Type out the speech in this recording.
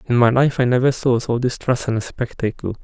In my life I never saw so distressing a spectacle.